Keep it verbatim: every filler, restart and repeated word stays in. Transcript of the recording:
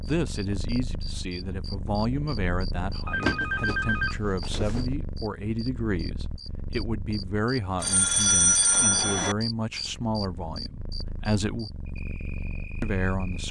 this, it is easy to see that if a volume of air at that height had a temperature of seventy or eighty degrees, it would be very hot when condensed into a very much smaller volume, as it will of air on the